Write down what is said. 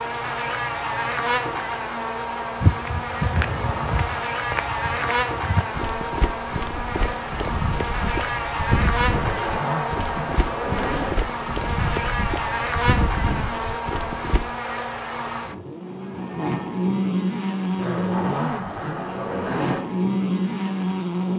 (no speech)